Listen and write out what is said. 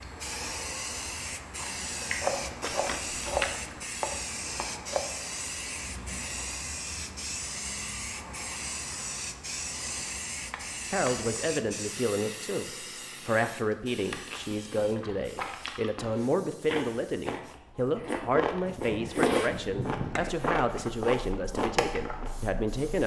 Harold was evidently feeling it too, for after repeating, "She's going today," in a tone more befitting the litany, he looked hard in my face for direction as to how the situation was to be taken. It had been taken